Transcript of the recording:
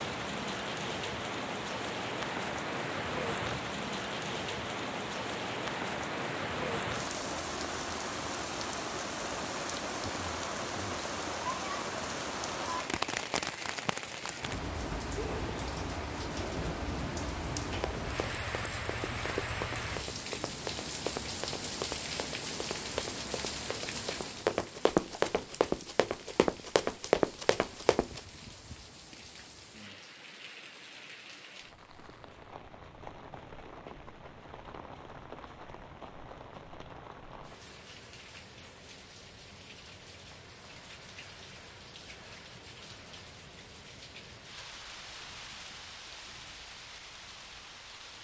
(no speech)